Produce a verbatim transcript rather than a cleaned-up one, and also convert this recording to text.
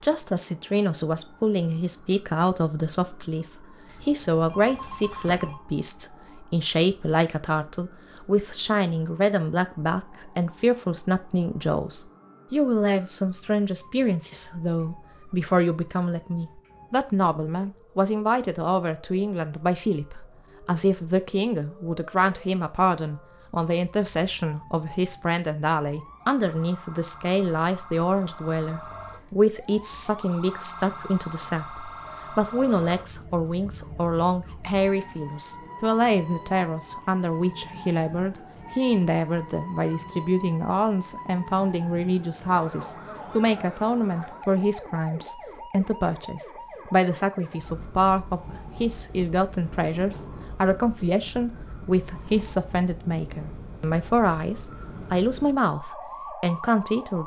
Just as Citrinus was pulling his beak out of the soft cliff, he saw a great six-legged beast, in shape like a turtle, with shining red and black back and fearful snapping jaws. "You will have some strange experiences, though, before you become like me." That nobleman was invited over to England by Philip, as if the king would grant him a pardon on the intercession of his friend and ally. Underneath the scale lies the Orange Dweller, with its sucking beak stuck into the sap, but with no legs or wings or long, hairy phyllos. To allay the terrors under which he labored, he endeavored, by distributing alms and founding religious houses, to make atonement for his crimes, and to purchase, by the sacrifice of part of his ill-gotten treasures, a reconciliation with his offended Maker. In my four eyes, I lose my mouth, and can't eat or